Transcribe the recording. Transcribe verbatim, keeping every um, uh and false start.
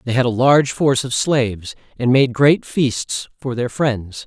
They had a large force of slaves and made great feasts for their friends.